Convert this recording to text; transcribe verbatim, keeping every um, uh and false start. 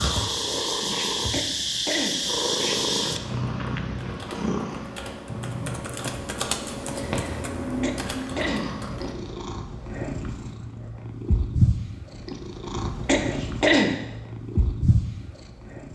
(no speech)